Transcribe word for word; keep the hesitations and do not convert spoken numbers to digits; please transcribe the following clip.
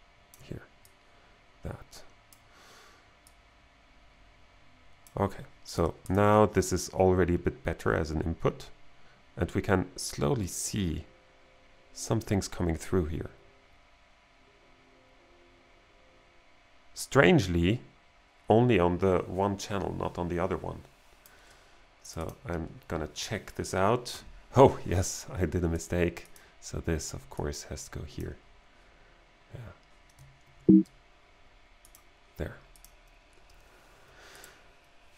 here, that. Okay, so now this is already a bit better as an input, and we can slowly see some things coming through here. Strangely, only on the one channel, not on the other one. So I'm gonna check this out. Oh yes, I did a mistake. So this of course has to go here. Yeah. There.